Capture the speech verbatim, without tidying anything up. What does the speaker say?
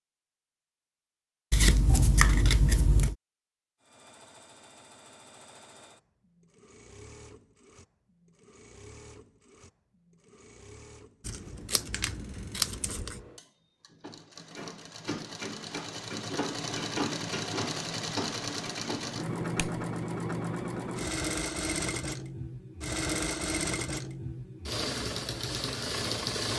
(no speech)